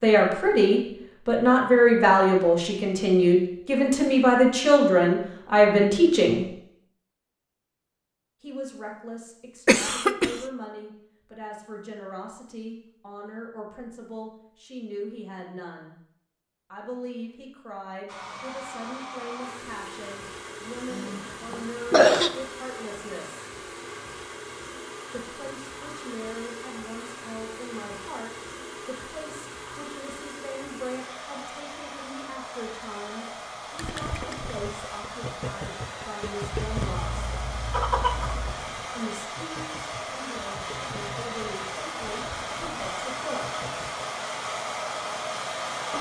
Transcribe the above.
They are pretty, but not very valuable, she continued, given to me by the children I have been teaching. He was reckless, extravagant over money, but as for generosity, honor, or principle, she knew he had none. I believe, he cried, with a sudden flame of passion, women are nourished with heartlessness. The place which Mary had once held in my heart, the place which Mrs. Van Brandt had taken in the aftertime, is not the place occupied by Miss Dunlop. And the schemes and love and orderly thinking he had support.